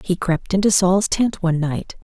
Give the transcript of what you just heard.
He crept into Saul's tent one night